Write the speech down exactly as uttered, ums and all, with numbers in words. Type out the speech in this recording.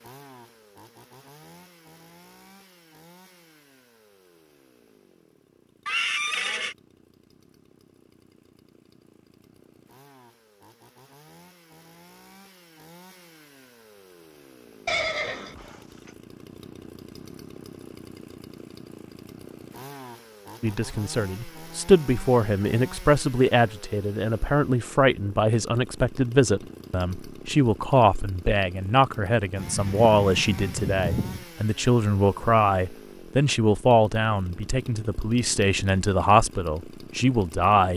Disconcerted, stood before him inexpressibly agitated and apparently frightened by his unexpected visit. Them. She will cough and beg and knock her head against some wall as she did today, and the children will cry. Then she will fall down, be taken to the police station and to the hospital. She will die.